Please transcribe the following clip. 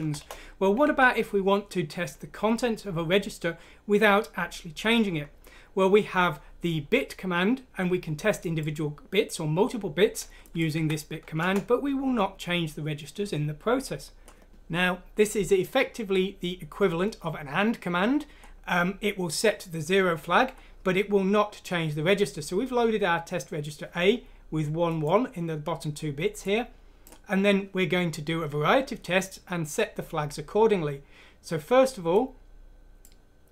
Well, what about if we want to test the content of a register without actually changing it? Well, we have the bit command, and we can test individual bits or multiple bits using this bit command, but we will not change the registers in the process. Now, this is effectively the equivalent of an AND command. It will set the 0 flag, but it will not change the register. So we've loaded our test register A with 1 1 in the bottom 2 bits here, and then we're going to do a variety of tests and set the flags accordingly. So first of all,